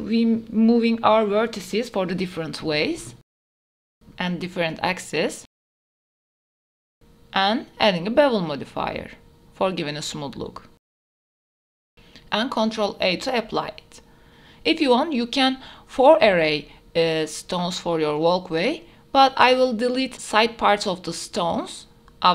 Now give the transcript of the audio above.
we're moving our vertices for the different ways and different axes, and adding a bevel modifier for giving a smooth look. And Ctrl A to apply it. If you want, you can forearray stones for your walkway, but I will delete side parts of the stones